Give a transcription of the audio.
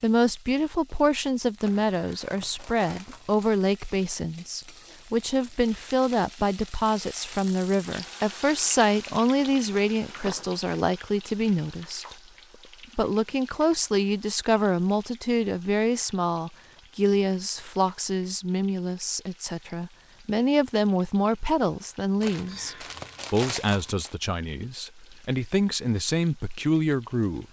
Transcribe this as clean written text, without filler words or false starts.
The most beautiful portions of the meadows are spread over lake basins, which have been filled up by deposits from the river. At first sight, only these radiant crystals are likely to be noticed, but looking closely you discover a multitude of very small gilias, phloxes, mimulus, etc., many of them with more petals than leaves. Buzz, as does the Chinese, and he thinks in the same peculiar groove,